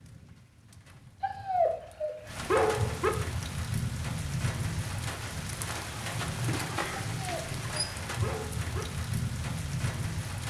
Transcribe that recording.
(no speech)